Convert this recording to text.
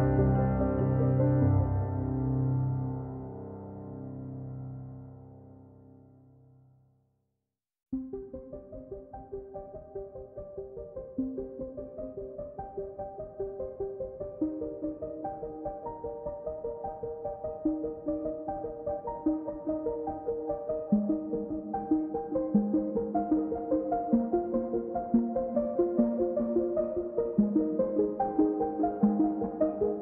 (no speech)